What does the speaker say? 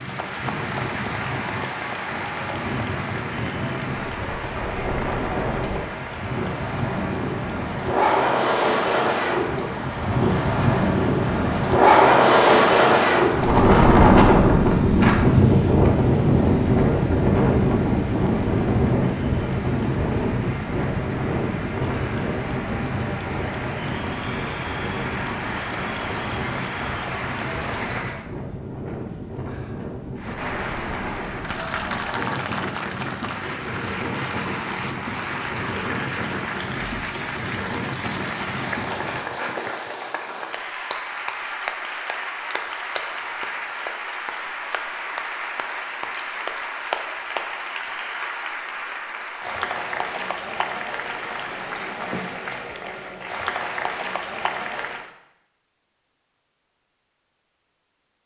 (no speech)